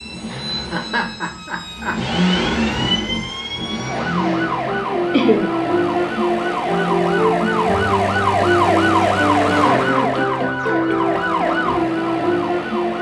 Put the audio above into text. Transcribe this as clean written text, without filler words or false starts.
(no speech)